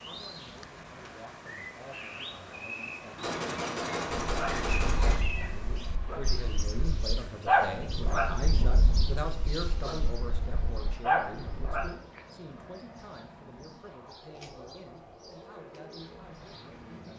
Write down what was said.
Creating a learning plate on top of the bed with our eyes shut without fear of stumbling over a step or a chair or even a footstool. Seeing 20 times for the mere privilege of paying to go in and out without any time limit.